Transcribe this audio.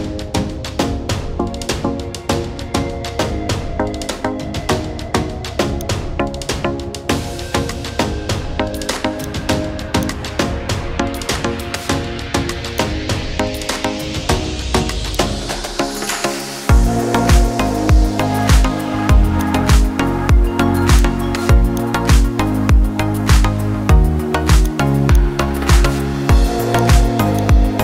(no speech)